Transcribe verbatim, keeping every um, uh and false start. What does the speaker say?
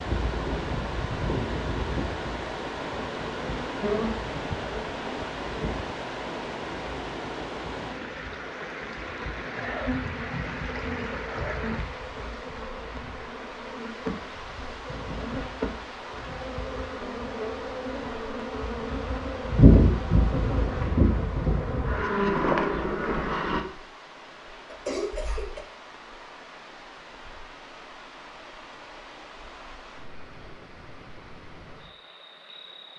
(no speech)